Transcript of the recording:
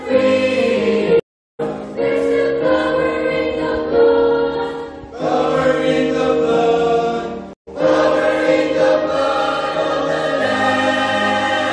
(no speech)